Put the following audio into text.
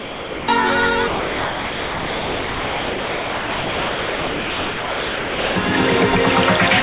(no speech)